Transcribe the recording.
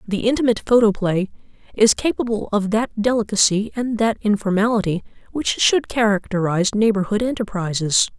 The intimate photoplay is capable of that delicacy and that informality which should characterize neighborhood enterprises.